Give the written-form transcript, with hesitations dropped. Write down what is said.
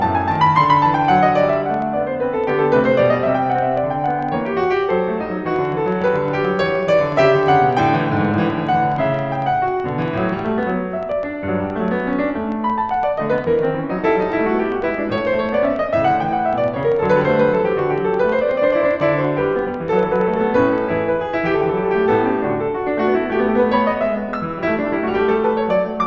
(no speech)